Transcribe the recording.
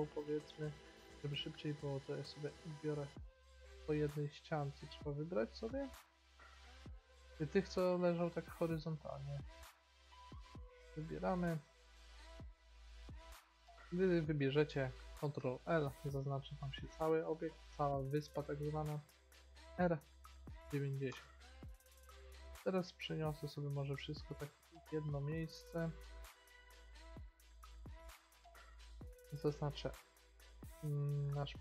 powiedzmy, żeby szybciej było, to ja sobie biorę po jednej ściance. Trzeba wybrać sobie tych, co leżą tak horyzontalnie. Wybieramy. Gdy wybierzecie Ctrl L, zaznaczy wam się cały obiekt, cała wyspa tak zwana R90. Teraz przeniosę sobie może wszystko tak w jedno miejsce. Zaznaczę nasz